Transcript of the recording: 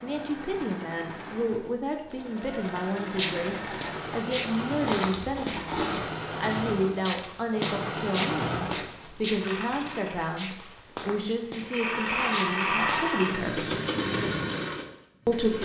And yet you pity a man who, without being bitten by one of his race, has yet murdered his benefactor, and who, now unable to kill him, because his hands are bound, wishes to see his companion in captivity purposes.